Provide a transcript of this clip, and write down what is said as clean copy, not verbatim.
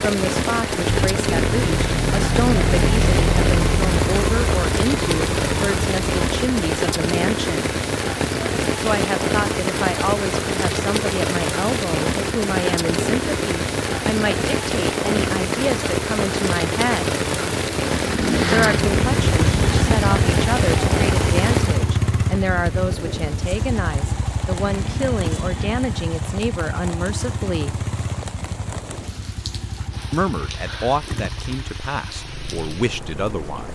From the spot which Grace had reached, a stone could easily have been thrown over or into the birds-nested chimneys of the mansion. So I have thought that if I always could have somebody at my elbow with whom I am in sympathy, I might dictate any ideas that come into my head. There are complexions which set off each other to great advantage, and there are those which antagonize, the one killing or damaging its neighbor unmercifully. Murmured at aught that came to pass, or wished it otherwise.